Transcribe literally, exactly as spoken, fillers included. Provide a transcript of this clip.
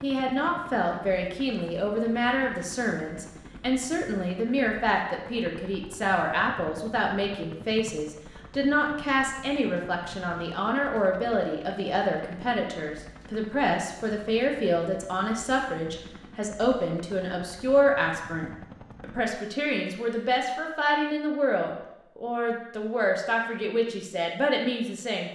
He had not felt very keenly over the matter of the sermons, and certainly the mere fact that Peter could eat sour apples without making faces did not cast any reflection on the honor or ability of the other competitors. The press for the fair field its honest suffrage has opened to an obscure aspirant. The Presbyterians were the best for fighting in the world, or the worst, I forget which he said, but it means the same